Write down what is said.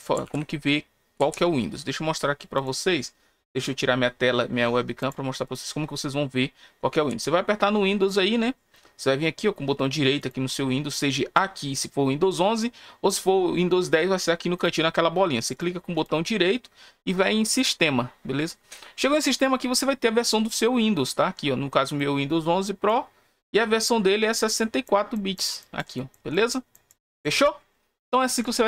ver qual que é o Windows. Deixa eu mostrar aqui para vocês. Deixa eu tirar minha tela, minha webcam, para mostrar para vocês como que vocês vão ver qual que é o Windows. Você vai apertar no Windows aí, né? Você vai vir aqui, ó, com o botão direito aqui no seu Windows, seja aqui se for o Windows 11 ou se for o Windows 10, vai ser aqui no cantinho, naquela bolinha. Você clica com o botão direito e vai em Sistema, beleza? Chegou em Sistema aqui, você vai ter a versão do seu Windows, tá? Aqui, ó, no caso, o meu Windows 11 Pro, e a versão dele é 64 bits, aqui, ó, beleza? Fechou? Então é assim que você vai